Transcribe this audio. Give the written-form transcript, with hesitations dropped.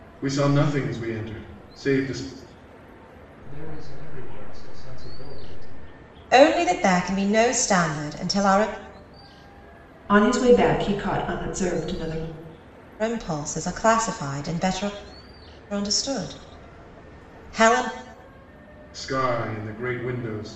We saw nothing as we entered, save this. There is in everyone else a sensibility. Only that there can be no standard until our... On his way back, he caught unobserved another. Impulses are classified and better understood. Helen. Sky and the great windows.